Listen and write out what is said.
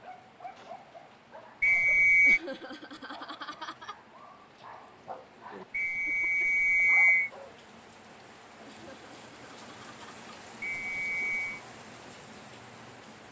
(no speech)